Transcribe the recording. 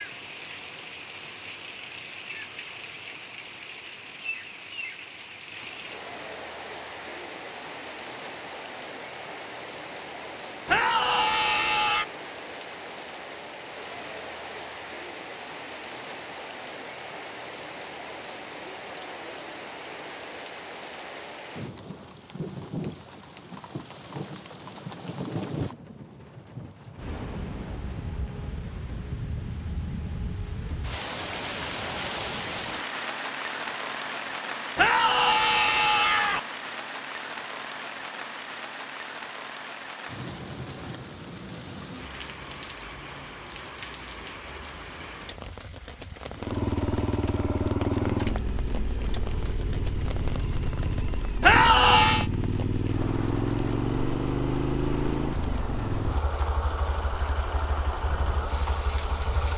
(no speech)